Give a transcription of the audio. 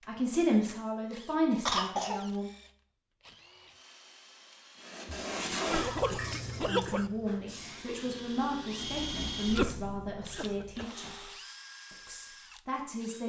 I consider Miss Harlowe the finest type of young woman. Him warmly, which was a remarkable statement from this rather austere teacher. That is,